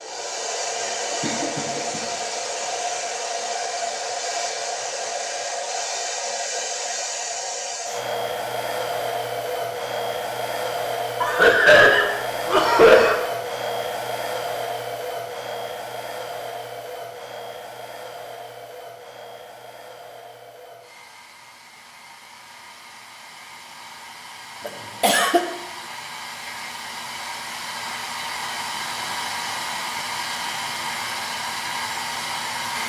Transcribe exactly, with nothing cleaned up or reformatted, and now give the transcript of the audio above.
(no speech)